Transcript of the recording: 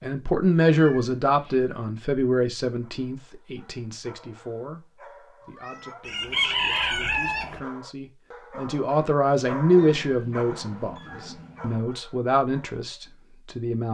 An important measure was adopted on February 17, 1864, the object of which was to reduce the currency and to authorize a new issue of notes and bonds. Notes without interest to the amount